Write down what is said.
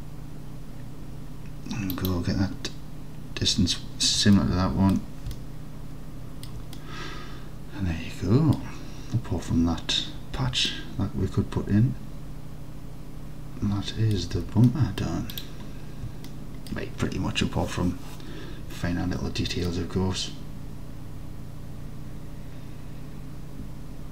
and go get that distance similar to that one, and there you go. Apart from that patch that we could put in, that is the bumper done. Right, pretty much, apart from finer little details of course.